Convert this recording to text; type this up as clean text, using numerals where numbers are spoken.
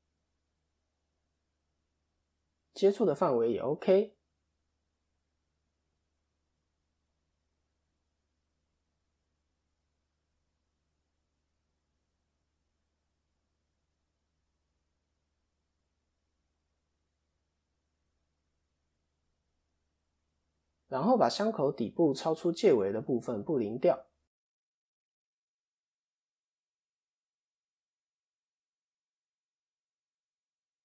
接触的范围也 OK。然后把箱口底部超出戒围的部分布林掉。